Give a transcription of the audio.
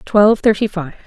1235.